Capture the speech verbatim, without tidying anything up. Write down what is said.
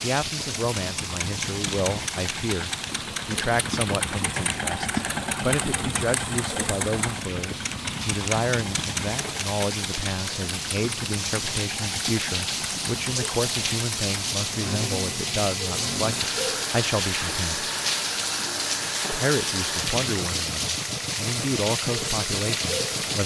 The absence of romance in my history will, I fear, detract somewhat from its interest. But if it be judged useful by those inquirers who desire an exact knowledge of the past as an aid to the interpretation of the future, which in the course of human things must resemble if it does not reflect it, I shall be content. Pirates used to plunder one another, and indeed all coast populations, whether